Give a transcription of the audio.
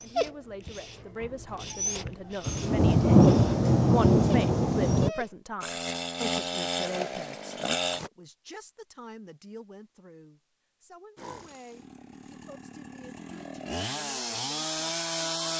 And here was laid to rest the bravest heart that England had known for many a day, one whose fame would live to the present time. It was just the time the deal went through. So in one way, you folks did me a good job.